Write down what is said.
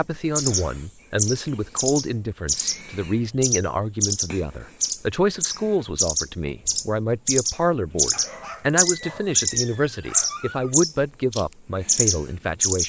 apathy on the one and listened with cold indifference to the reasoning and arguments of the other. A choice of schools was offered to me, where I might be a parlor boarder, and I was to finish at the university if I would but give up my fatal infatuation.